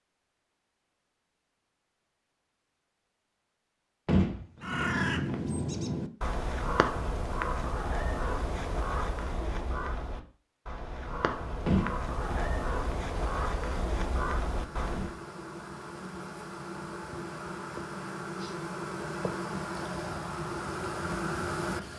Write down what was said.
(no speech)